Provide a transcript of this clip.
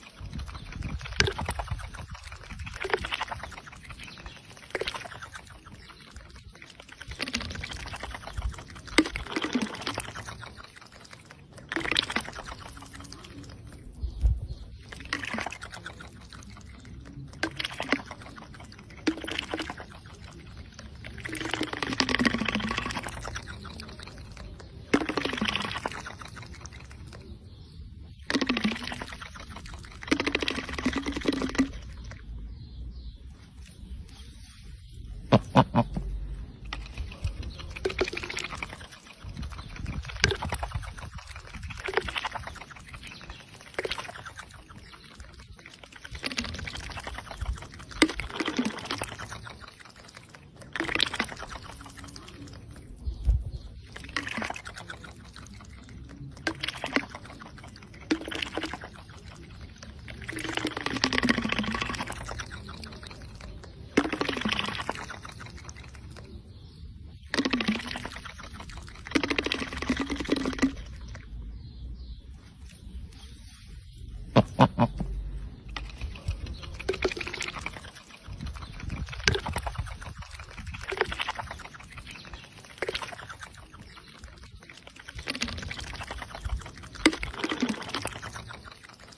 (no speech)